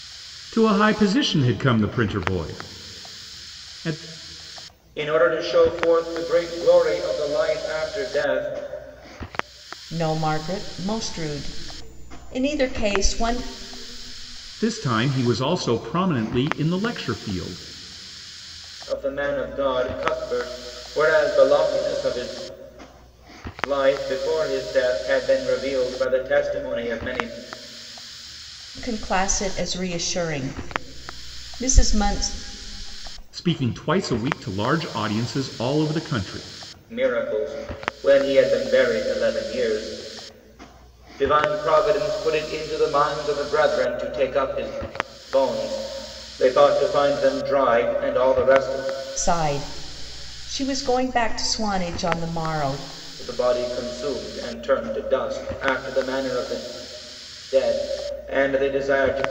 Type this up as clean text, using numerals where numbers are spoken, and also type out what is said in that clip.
To a high position had come the printer boy. In order to show forth the great glory of the life after death. No, Margaret, most rude. In either case, one... This time he was also prominently in the lecture field. Of the man of God, Cuthbert, whereas the loftiness of his life before his death had been revealed by the testimony of many. Can class it as reassuring. Mrs. Muntz speaking twice a week to large audiences all over the country. Miracles, when he had been buried 11 years. Divine providence put it into the minds of the brethren to take up his bones. They thought to find them dried and all the rest of it. Sighed. She was going back to Swanage on the morrow. With the body consumed and turned to dust after the manner of the dead, and they desired to